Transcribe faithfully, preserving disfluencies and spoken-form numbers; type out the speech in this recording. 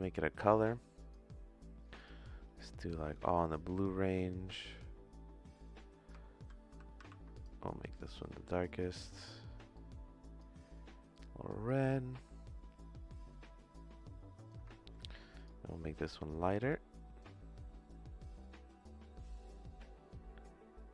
Make it a color. Let's do like all in the blue range. I'll make this one the darkest. A little red. We'll make this one lighter.